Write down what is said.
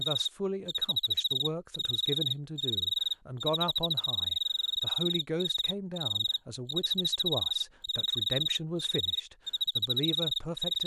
thus fully accomplished the work that was given him to do, and gone up on high, the Holy Ghost came down as a witness to us that redemption was finished, the believer perfected